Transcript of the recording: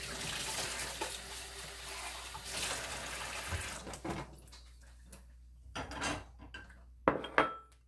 (no speech)